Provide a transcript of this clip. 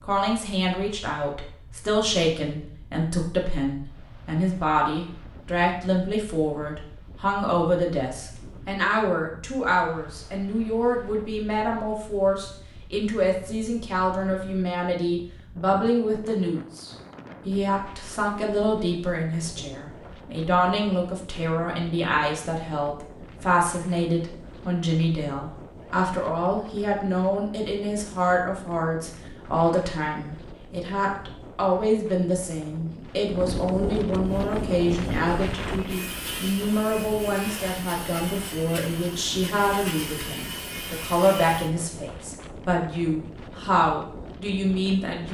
Carling's hand reached out, still shaken, and took the pen, and his body, dragged limply forward, hung over the desk. An hour, 2 hours, and New York would be metamorphosed into a seething cauldron of humanity, bubbling with the news. He had sunk a little deeper in his chair, a dawning look of terror in the eyes that held, fascinated, on Jimmie Dale. After all, he had known it in his heart of hearts all the time. It had always been the same. It was only one more occasion added to the innumerable ones that had gone before in which she had eluded him, the color back in his face. But you, how do you mean that